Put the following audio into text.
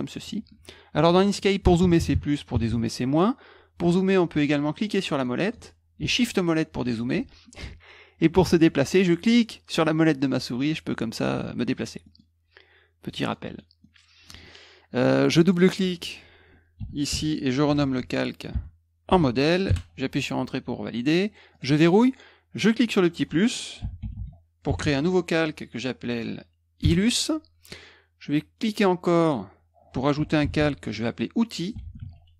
comme ceci. Alors dans Inkscape, pour zoomer c'est plus, pour dézoomer c'est moins. Pour zoomer, on peut également cliquer sur la molette, et Shift molette pour dézoomer. Et pour se déplacer, je clique sur la molette de ma souris, et je peux comme ça me déplacer. Petit rappel. Je double-clique ici, et je renomme le calque en modèle. J'appuie sur Entrée pour valider. Je verrouille, je clique sur le petit plus, pour créer un nouveau calque que j'appelle Illus. Je vais cliquer encore pour ajouter un calque que je vais appeler Outils.